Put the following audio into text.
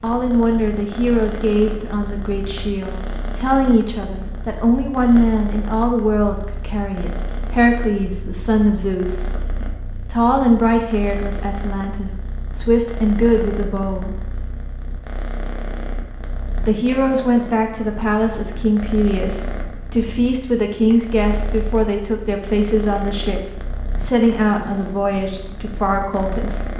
All in wonder the heroes gazed on the great shield, telling each other that only one man in all the world could carry it, Heracles, the son of Zeus. Tall and bright-haired was Atalanta, swift and good with the bow. The heroes went back to the palace of King Peleus to feast with the king's guests before they took their places on the ship, setting out on the voyage to far Colchis.